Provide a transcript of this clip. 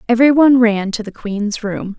Everyone ran to the queen's room.